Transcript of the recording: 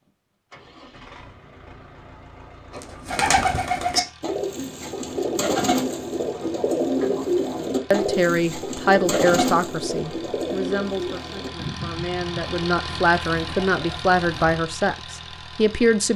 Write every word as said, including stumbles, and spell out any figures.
Hereditary titled aristocracy resembled her treatment for a man that would not flatter and could not be flattered by her sex. He appeared